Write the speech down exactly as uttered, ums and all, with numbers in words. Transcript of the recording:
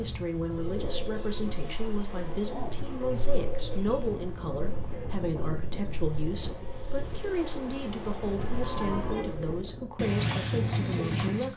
history when religious representation was by Byzantine mosaics, noble in color, having an architectural use, but curious indeed to behold from the standpoint of those who crave a sensitive emotional record.